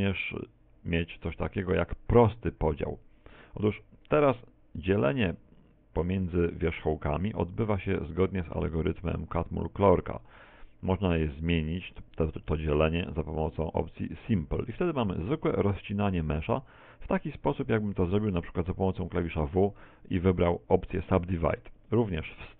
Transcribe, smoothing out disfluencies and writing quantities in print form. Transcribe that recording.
również mieć coś takiego jak prosty podział. Otóż teraz dzielenie pomiędzy wierzchołkami odbywa się zgodnie z algorytmem Catmull-Clarka. Można je zmienić, to dzielenie, za pomocą opcji Simple. I wtedy mamy zwykłe rozcinanie mesza w taki sposób, jakbym to zrobił na przykład za pomocą klawisza W i wybrał opcję Subdivide. Również